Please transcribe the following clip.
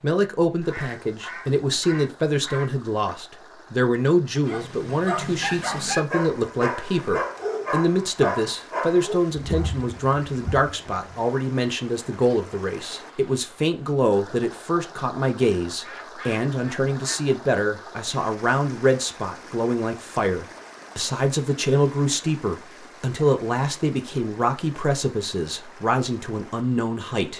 Melek opened the package, and it was seen that Featherstone had lost. There were no jewels, but 1 or 2 sheets of something that looked like paper. In the midst of this, Featherstone's attention was drawn to the dark spot already mentioned as the goal of the race. It was faint glow that at first caught my gaze, and, on turning to see it better, I saw a round red spot glowing like fire. The sides of the channel grew steeper, until at last they became rocky precipices, rising to an unknown height.